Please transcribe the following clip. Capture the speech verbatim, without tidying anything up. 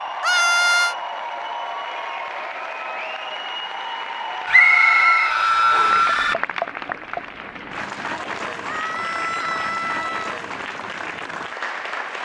(no speech)